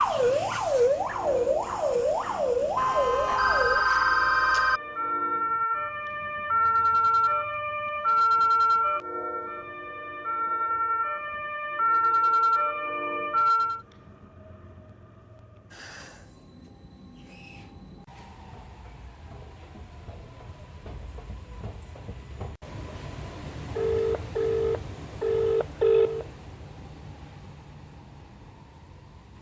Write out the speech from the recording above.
(no speech)